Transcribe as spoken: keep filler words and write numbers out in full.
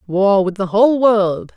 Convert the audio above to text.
War with the whole world.